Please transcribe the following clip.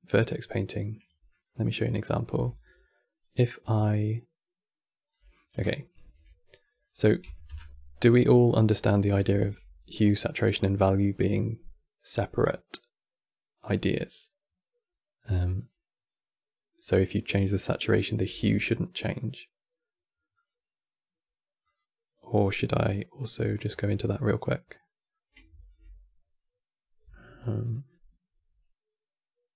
vertex painting. Let me show you an example. Okay, so do we all understand the idea of hue, saturation and value being separate ideas? So if you change the saturation, the hue shouldn't change. Or should I also just go into that real quick?